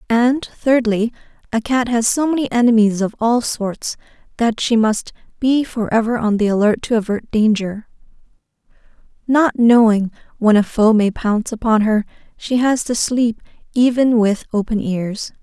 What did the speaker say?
And thirdly, a cat has so many enemies of all sorts that she must be forever on the alert to avert danger. Not knowing when a foe may pounce upon her, she has to sleep even with open ears.